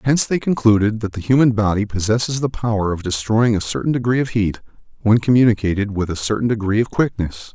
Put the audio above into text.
Hence they concluded that the human body possesses the power of destroying a certain degree of heat when communicated with a certain degree of quickness.